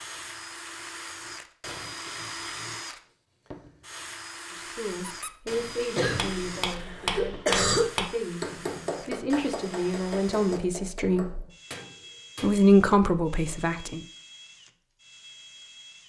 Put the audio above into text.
This interested me and I went on with his history. It was an incomparable piece of acting.